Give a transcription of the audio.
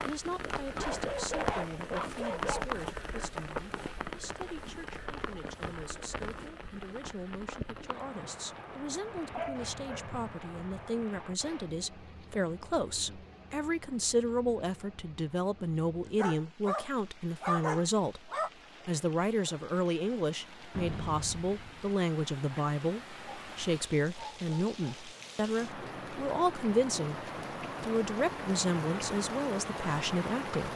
It is not pietistic suffering or feeble spirit of Christian life, but steady church patronage of the most skillful and original motion picture artists. The resemblance between the stage property and the thing represented is fairly close. Every considerable effort to develop a noble idiom will count in the final result. As the writers of early English made possible the language of the Bible, Shakespeare, and Milton, etc., were all convincing through a direct resemblance as well as the passionate acting.